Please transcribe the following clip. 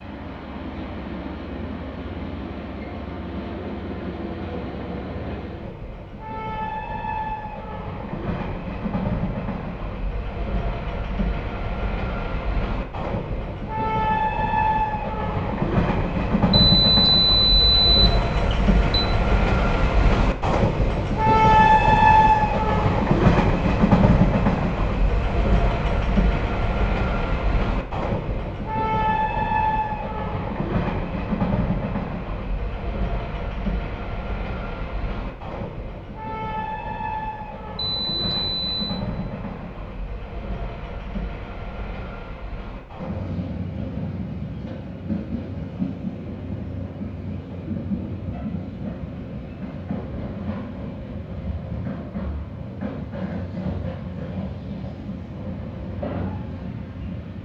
(no speech)